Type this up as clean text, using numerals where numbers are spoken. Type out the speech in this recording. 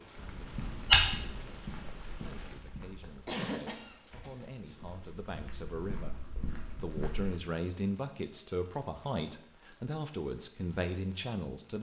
On any part of the banks of a river. The water is raised in buckets to a proper height and afterwards conveyed in channels to